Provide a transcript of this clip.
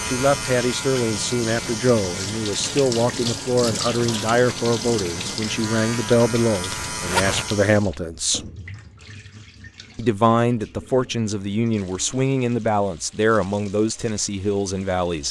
She left Hattie Sterling soon after Joe, and he was still walking the floor and uttering dire forebodings when she rang the bell below and asked for the Hamiltons. He divined that the fortunes of the Union were swinging in the balance there among those Tennessee hills and valleys.